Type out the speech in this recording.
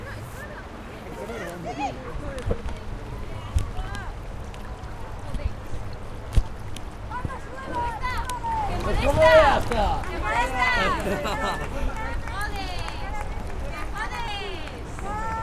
(no speech)